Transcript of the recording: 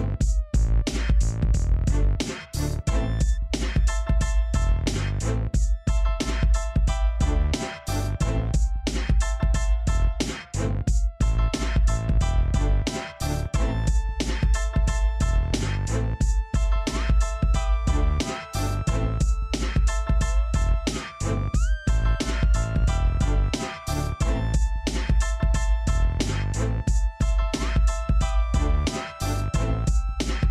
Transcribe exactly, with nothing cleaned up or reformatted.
(no speech)